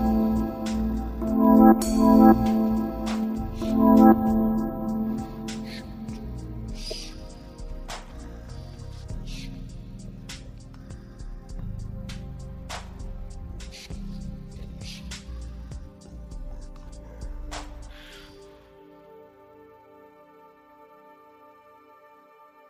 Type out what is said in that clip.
(no speech)